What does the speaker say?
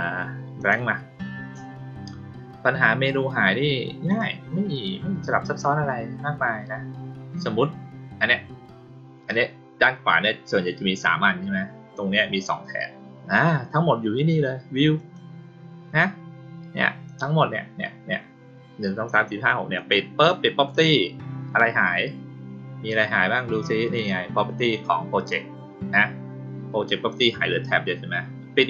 แรงมาปัญหาเมนูหายที่ง่ายไม่สลับซับซ้อนอะไรมากมายนะสมมุติอันเนี้ยด้านขวาเนี่ยส่วนใหญ่จะมี3 อันใช่ไหมตรงเนี้ยมี2 แถบทั้งหมดอยู่ที่นี่เลยวิวนะเนี่ยทั้งหมดเนี่ย1 2 3 4 5 6เนี่ยปิดปุ๊บปิด property อะไรหายมีอะไรหายบ้างดูซินี่ไง property ของ project นะ project property หายเหลือแถบเดียวใช่ไหมปิด